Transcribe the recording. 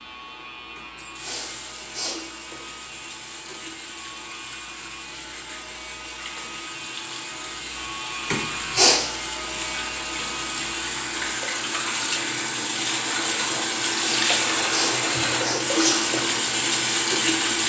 (no speech)